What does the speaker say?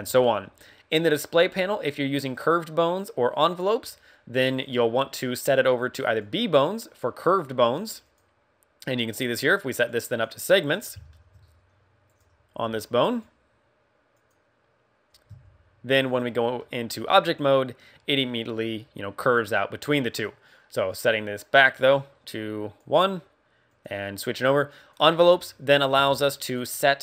and so on. In the display panel, if you're using curved bones or envelopes, then you'll want to set it over to either B bones for curved bones. And you can see this here. If we set this then up to segments on this bone, then when we go into object mode, it immediately, curves out between the two. So setting this back though to 1 and switching over. Envelopes then allows us to set